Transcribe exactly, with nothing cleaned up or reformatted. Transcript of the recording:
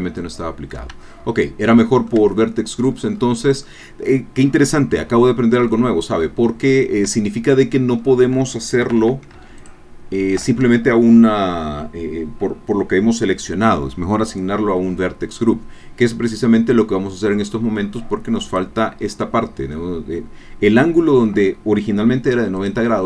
no estaba aplicado. Ok, era mejor por vertex groups. Entonces, eh, qué interesante, acabo de aprender algo nuevo, ¿sabe? Porque eh, significa de que no podemos hacerlo eh, simplemente a una, eh, por, por lo que hemos seleccionado. Es mejor asignarlo a un vertex group, que es precisamente lo que vamos a hacer en estos momentos, porque nos falta esta parte, ¿no? El ángulo donde originalmente era de noventa grados